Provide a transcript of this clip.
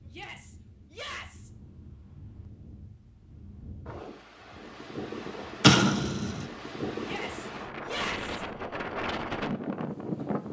Yes! Yes! Yes! Yes!